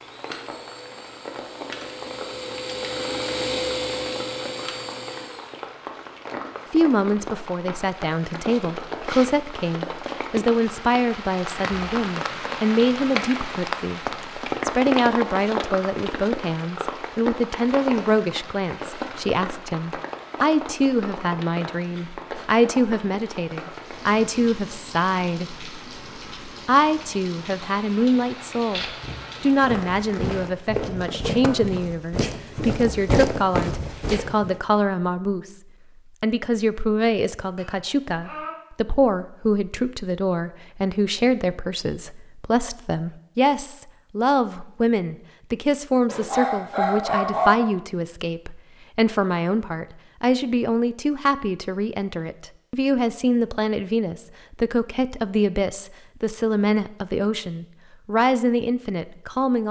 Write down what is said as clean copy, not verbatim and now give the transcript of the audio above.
A few moments before they sat down to table, Cosette came, as though inspired by a sudden whim, and made him a deep curtsy, spreading out her bridal toilet with both hands, and with a tenderly roguish glance, she asked him, "I too have had my dream. I too have meditated. I too have sighed. I too have had a moonlight soul. Do not imagine that you have effected much change in the universe, because your trip collant is called the cholera morbus, and because your puree is called the cachuca." The poor, who had trooped to the door, and who shared their purses, blessed them. "Yes, love, women, the kiss forms the circle from which I defy you to escape, and for my own part, I should be only too happy to re-enter it. If you has seen the planet Venus, the coquette of the abyss, the Sillimena of the ocean, rise in the infinite, calming